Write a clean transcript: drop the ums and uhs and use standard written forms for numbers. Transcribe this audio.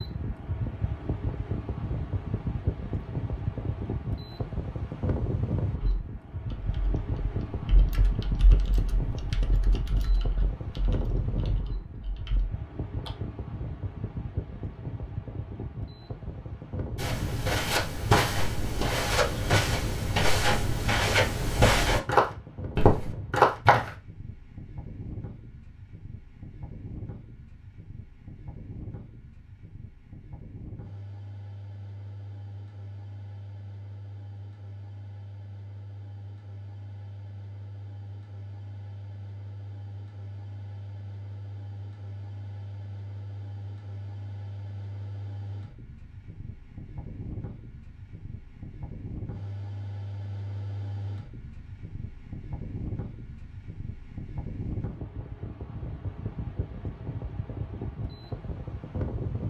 (no speech)